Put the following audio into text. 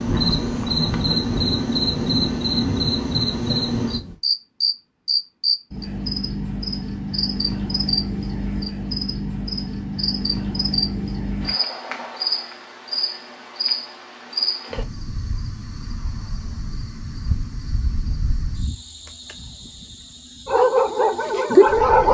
(no speech)